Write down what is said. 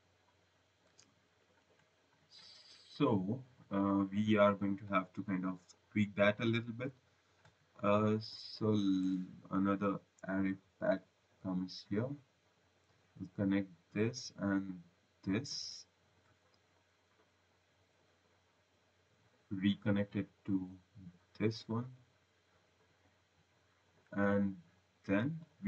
So we are going to have to kind of tweak that a little bit. Another array pack comes here. We'll connect this and this. Reconnect it to this one. And then